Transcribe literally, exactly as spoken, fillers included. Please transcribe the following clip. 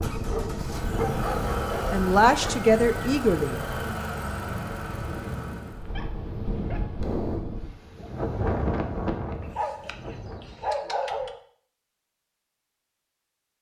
and lash together eagerly.